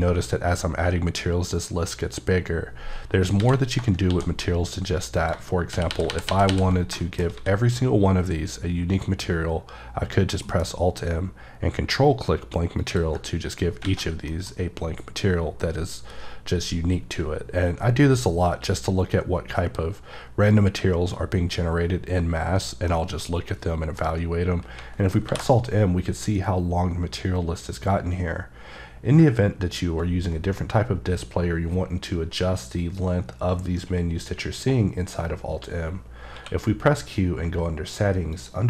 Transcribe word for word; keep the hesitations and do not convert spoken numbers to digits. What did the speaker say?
Notice that as I'm adding materials, this list gets bigger. There's more that you can do with materials than just that. For example, if I wanted to give every single one of these a unique material, I could just press Alt M and control click blank material to just give each of these a blank material that is just unique to it. And I do this a lot just to look at what type of random materials are being generated en masse, and I'll just look at them and evaluate them. And if we press Alt M, we can see how long the material list has gotten here. In the event that you are using a different type of display or you're wanting to adjust the length of these menus that you're seeing inside of Alt M, if we press Q and go under Settings, under